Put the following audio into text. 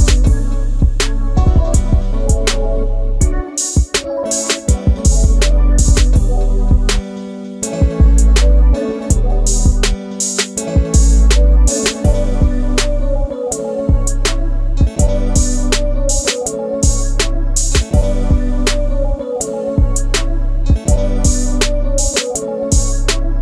(no speech)